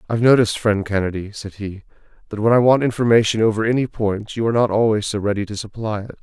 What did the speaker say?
"I've noticed, friend Kennedy," said he, "that when I want information over any point, you are not always so ready to supply it.